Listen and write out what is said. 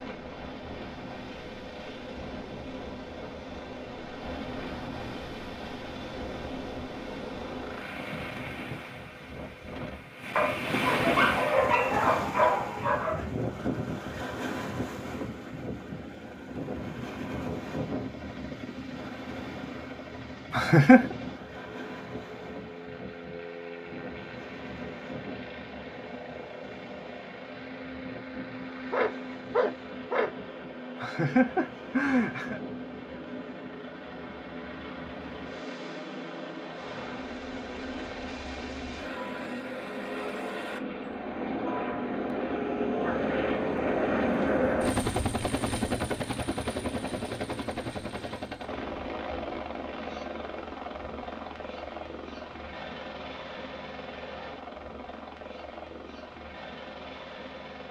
(no speech)